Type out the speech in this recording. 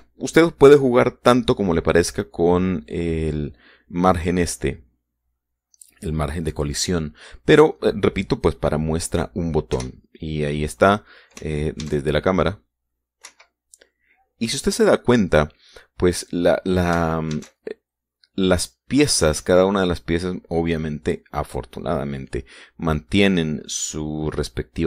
Usted puede jugar tanto como le parezca con el margen el margen de colisión, pero repito, pues para muestra un botón, y ahí está desde la cámara. Y si usted se da cuenta, pues las piezas, cada una de las piezas, obviamente, afortunadamente, mantienen su respectiva